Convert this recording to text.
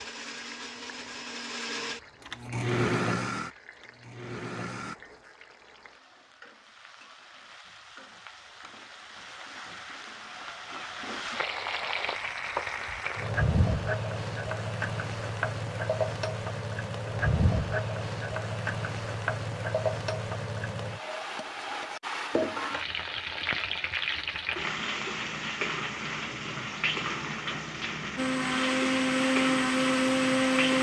(no speech)